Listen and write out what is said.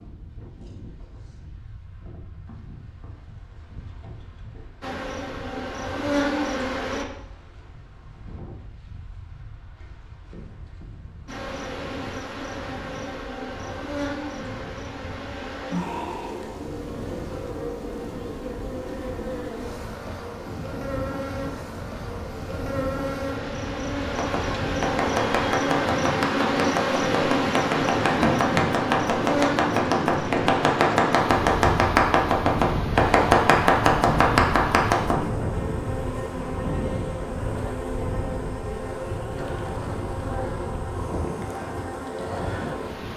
(no speech)